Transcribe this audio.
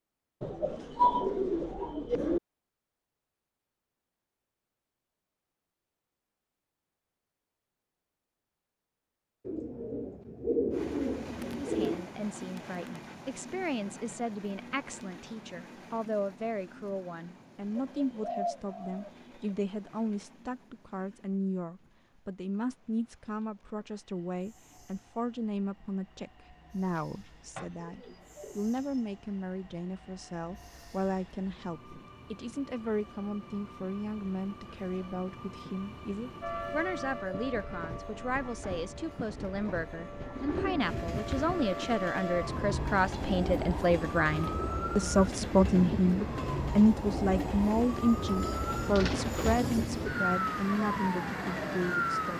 And seem frightened. Experience is said to be an excellent teacher, although a very cruel one. And nothing would have stopped them if they had only stuck to cards and New York, but they must needs come up Rochester way and forge a name upon a check. Now, said I, you'll never make a Mary Jane of yourself while I can help it. It isn't a very common thing for a young man to carry about with him, is it? Runners-up are Liederkranz, which rivals say is too close to Limburger, and Pineapple, which is only a cheddar under its crisscrossed, painted, and flavored rind. The soft spot in him, and it was like mold in cheese, for it spread and nothing that you could do would stop.